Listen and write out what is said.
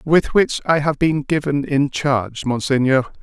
with which I have been given in charge, Monseigneur.